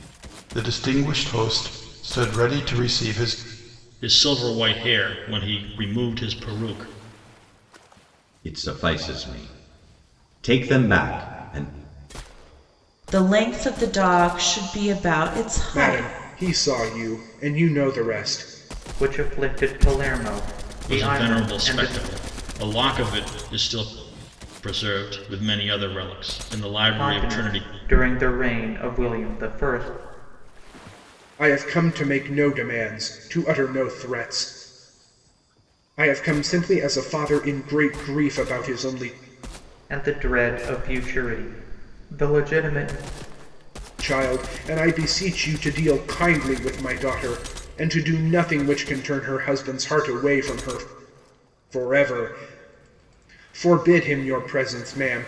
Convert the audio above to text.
The distinguished host stood ready to receive his silver white hair when he removed his peruke. It suffices me. Take them back and... The length of the dog should be about its height. Madam, he saw you, and you know the rest. Which afflicted Palermo, was a venerable spectacle. A lock of it is still preserved with many other relics in the Library of Trinity. During the reign of William I. I have come to make no demands, to utter no threats. I have come simply as a father in great grief about his only... and the dread of futurity, the legitimate... child, and I beseech you to deal kindly with my daughter, and to do nothing which can turn her husband's heart away from her forever. Forbid him your presence, ma'am,